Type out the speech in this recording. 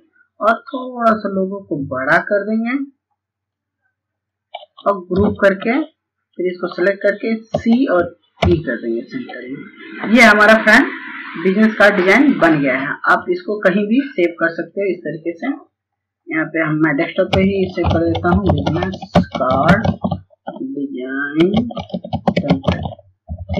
और थोड़ा सा लोगों को बड़ा कर देंगे और ग्रुप करके फिर इसको सेलेक्ट करके C और E कर देंगे सेंटर में। ये हमारा फ्रेंड बिजनेस कार्ड डिजाइन बन गया है। आप इसको कहीं भी सेव कर सकते हो इस तरीके से। यहाँ पे मैं डेस्कटॉप पे ही सेव कर देता हूँ, बिजनेस कार्ड डिजाइन सेंटर।